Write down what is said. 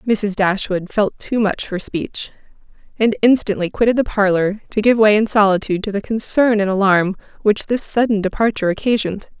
Mrs. Dashwood felt too much for speech, and instantly quitted the parlour to give way in solitude to the concern and alarm which this sudden departure occasioned.